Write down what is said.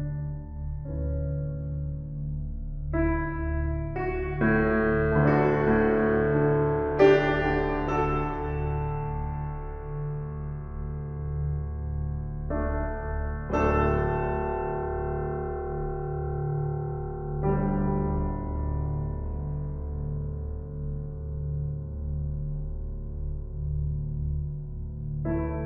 (no speech)